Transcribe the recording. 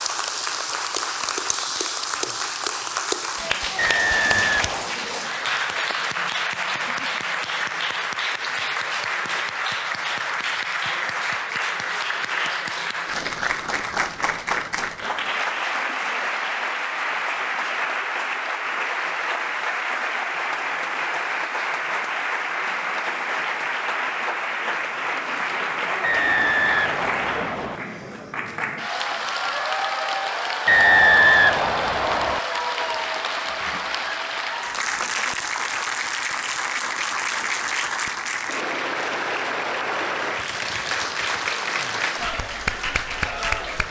(no speech)